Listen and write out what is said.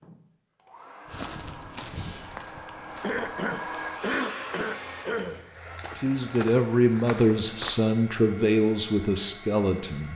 'Tis that every mother's son travails with a skeleton.